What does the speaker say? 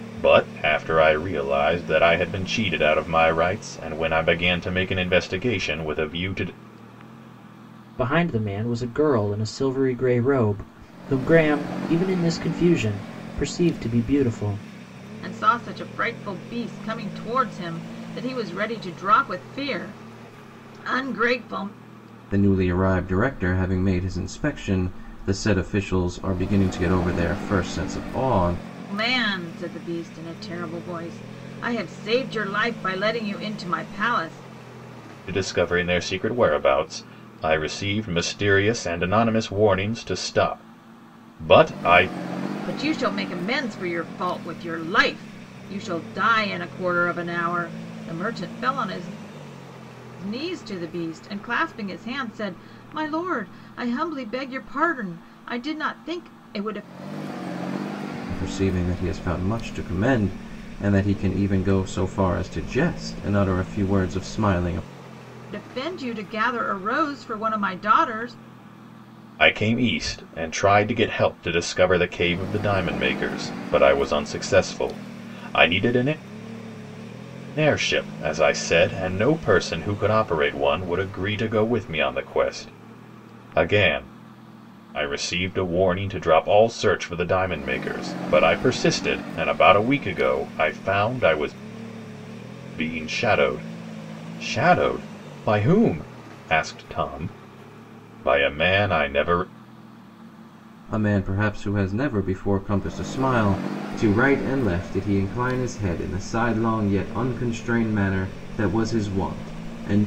But after I realized that I had been cheated out of my rights, and when I began to make an investigation with a view to... Behind the man was a girl in a silvery grey robe, whom Graham, even in this confusion, perceived to be beautiful. And saw such a frightful beast coming towards him that he was ready to drop with fear. Ungrateful. The newly arrived director having made his inspection, the said officials are beginning to get over their first sense of awe. Man, said the beast in a terrible voice, I have saved your life by letting you into my palace. Discovering their secret whereabouts, I received mysterious and anonymous warnings to stop. But you shall make amends for your fault with your life. You shall die in a quarter of an hour. The merchant fell on his knees to the beast, and clasping his hand said, My lord, I humbly beg your pardon. I did not think it would have... Perceiving that he has found much to commend, and that he can even go so far as to jest and utter a few words of smiling. Defend you to gather a rose for one of my daughters. I came east and tried to get help to discover the cave of the diamond makers, but I was unsuccessful. I needed an airship, as I said, and no person who could operate one would agree to go with me on the quest. Again, I received a warning to drop all search for the diamond makers, but I persisted, and about a week ago I found I was being shadowed. Shadowed? By whom? Asked Tom. By a man I never... A man perhaps who has never before compassed a smile. To right and left did he incline his head in the sidelong yet unconstrained manner that was his wont,